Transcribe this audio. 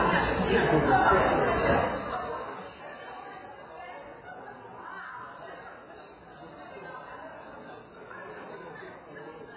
(no speech)